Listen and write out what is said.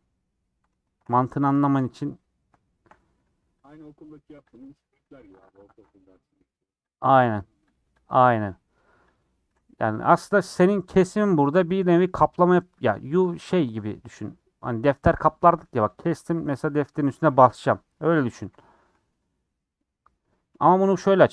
Mantığını anlaman için. Aynı okuldaki yaptığımız işler gibi abi. Aynen. Aynen. Yani aslında senin kesimin burada bir nevi kaplama ya şey gibi düşün. Hani defter kaplardık ya, bak kestim mesela defterin üstüne basacağım. Öyle düşün. Ama bunu şöyle aç.